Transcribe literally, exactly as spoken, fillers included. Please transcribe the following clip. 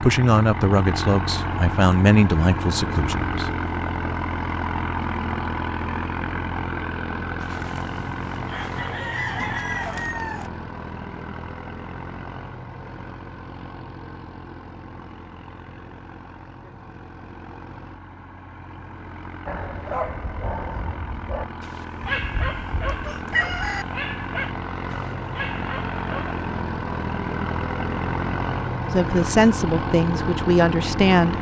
Pushing on up the rugged slopes, I found many delightful seclusions. Of the sensible things which we understand